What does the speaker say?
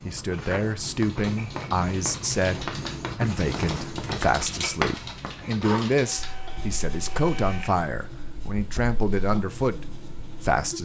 He stood there, stooping, eyes set and vacant, fast asleep. In doing this he set his coat on fire, when he trampled it underfoot, fast